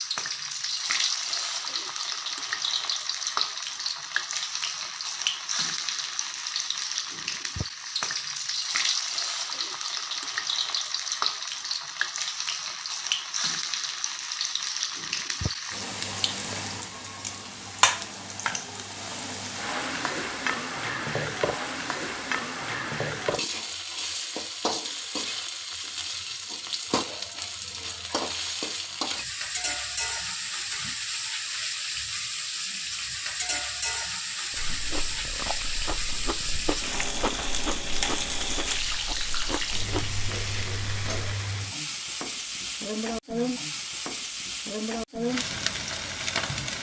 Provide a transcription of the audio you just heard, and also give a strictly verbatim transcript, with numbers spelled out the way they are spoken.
Belum, belum, belum, belum.